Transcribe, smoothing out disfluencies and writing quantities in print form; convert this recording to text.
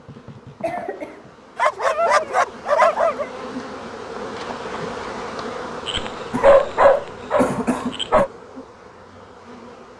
(no speech)